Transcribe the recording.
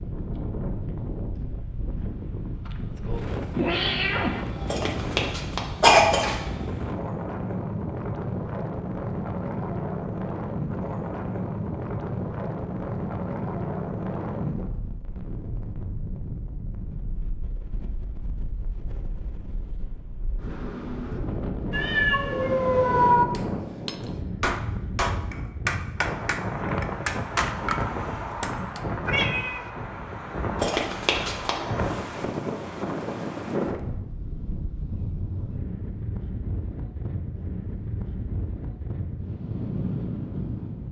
So